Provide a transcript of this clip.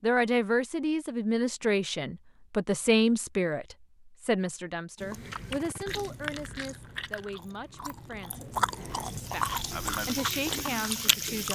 There are diversities of administration, but the same spirit, said Mr. Dempster, with a simple earnestness that weighed much with Francis and to shake hands with the two